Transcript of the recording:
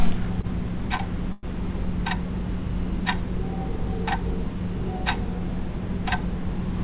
(no speech)